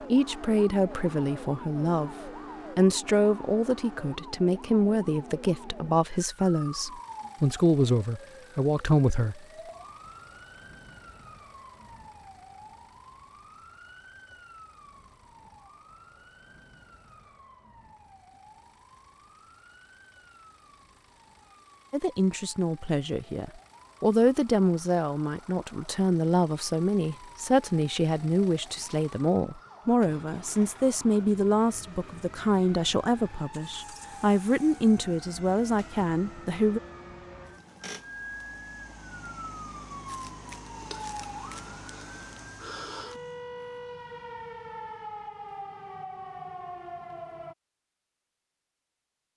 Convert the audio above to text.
Each prayed her privily for her love, and strove all that he could to make him worthy of the gift above his fellows. When school was over, I walked home with her. Neither interest nor pleasure here. Although the demoiselle might not return the love of so many, certainly she had no wish to slay them all. Moreover, since this may be the last book of the kind I shall ever publish, I have written into it as well as I can the heroic